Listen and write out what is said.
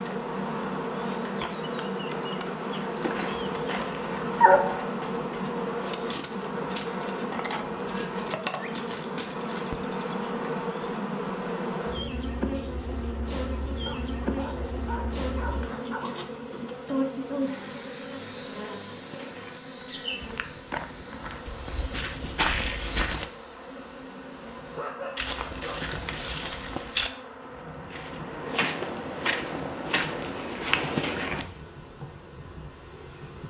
(no speech)